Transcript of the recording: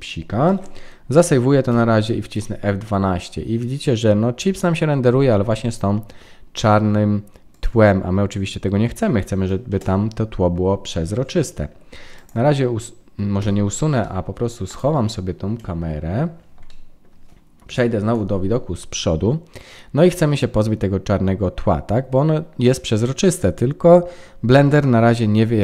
psika. Zasejwuję to na razie i wcisnę F12 i widzicie, że no chips nam się renderuje, ale właśnie z tą czarnym tłem, a my oczywiście tego nie chcemy. Chcemy, żeby tam to tło było przezroczyste. Na razie może nie usunę, a po prostu schowam sobie tą kamerę. Przejdę znowu do widoku z przodu. No i chcemy się pozbyć tego czarnego tła, tak? Bo ono jest przezroczyste, tylko Blender na razie nie wie,